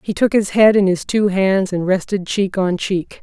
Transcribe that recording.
He took his head in his 2 hands and rested cheek on cheek.